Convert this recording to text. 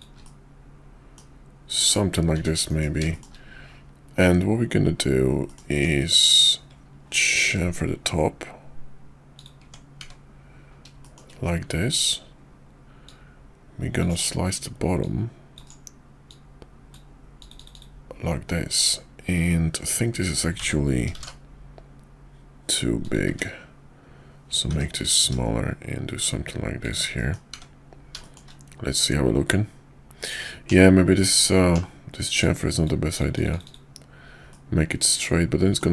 Something like this, maybe. And what we're gonna do is chamfer the top like this. We're gonna slice the bottom like this, and I think this is actually too big, so make this smaller and do something like this here. Let's see how we're looking. Yeah, maybe this chamfer is not the best idea. Make it straight, but then it's gonna